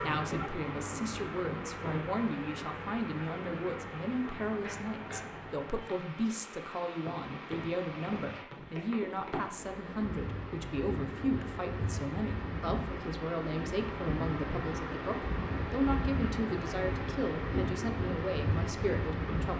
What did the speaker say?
Now, said Priapus, cease your words, for I warn you ye shall find in yonder woods many perilous knights. They will put forth beasts to call you on, they be out of number, and ye are not past 700, which be over few to fight with so many. Love, with his royal namesake from among the pebbles of the brook, though not given to the desire to kill, had you sent me away, my spirit would have been troubled.